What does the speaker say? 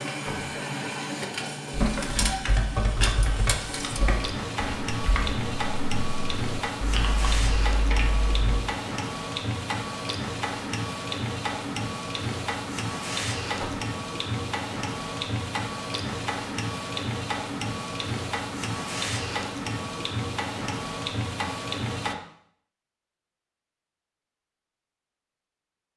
(no speech)